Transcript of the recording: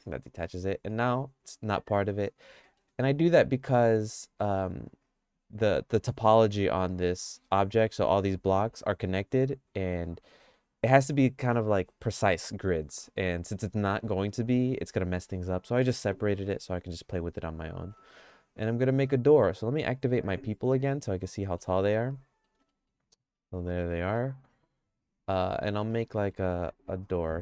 and that detaches it, and now it's not part of it. And I do that because the topology on this object, so all these blocks are connected, and it has to be kind of like precise grids, and since it's not going to be, it's going to mess things up. So I just separated it so I can just play with it on my own. And I'm going to make a door. So let me activate my people again so I can see how tall they are. So there they are. And I'll make like a door